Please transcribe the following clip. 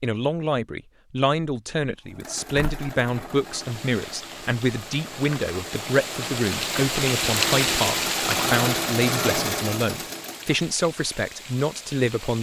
in a long library, lined alternately with splendidly bound books and mirrors, and with a deep window of the breadth of the room opening upon Hyde Park, I found Lady Blessington alone. Sufficient self-respect not to live upon